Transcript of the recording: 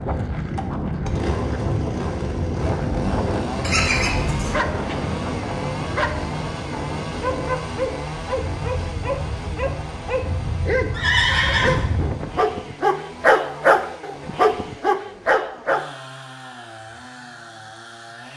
(no speech)